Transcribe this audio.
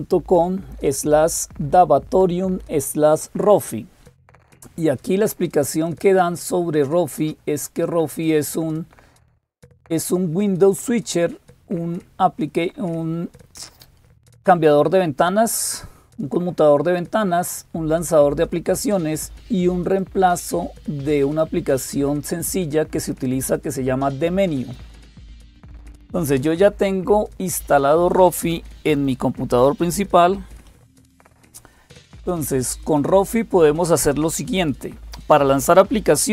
.com/davatorium/Rofi. Y aquí la explicación que dan sobre Rofi es que Rofi es un Windows Switcher, un cambiador de ventanas, un conmutador de ventanas, un lanzador de aplicaciones y un reemplazo de una aplicación sencilla que se utiliza que se llama Dmenu. Entonces yo ya tengo instalado Rofi en mi computador principal. Entonces con Rofi podemos hacer lo siguiente. Para lanzar aplicaciones